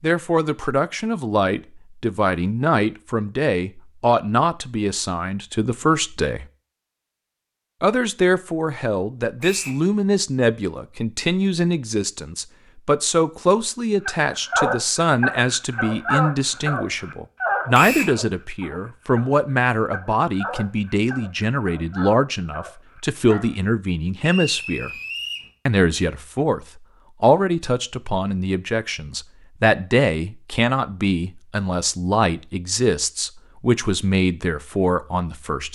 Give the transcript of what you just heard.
Therefore, the production of light dividing night from day ought not to be assigned to the first day. Others therefore held that this luminous nebula continues in existence, but so closely attached to the sun as to be indistinguishable. Neither does it appear from what matter a body can be daily generated large enough to fill the intervening hemisphere. And there is yet a fourth, already touched upon in the objections, that day cannot be unless light exists, which was made therefore on the first